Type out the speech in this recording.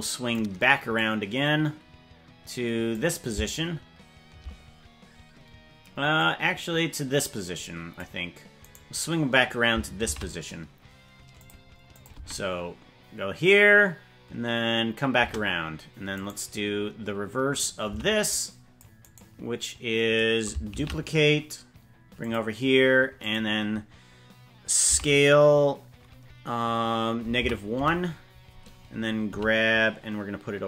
Swing back around again to this position. Actually, to this position, I think. Swing back around to this position. So, go here, and then come back around. And then let's do the reverse of this, which is duplicate, bring over here, and then scale -1, and then grab, and we're going to put it